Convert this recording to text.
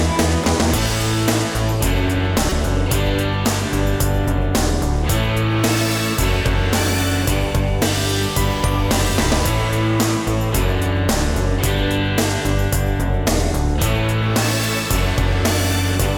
(no speech)